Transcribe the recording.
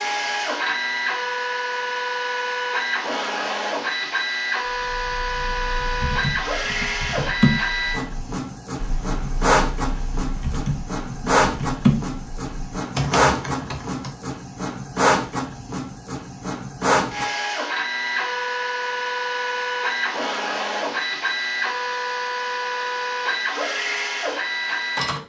(no speech)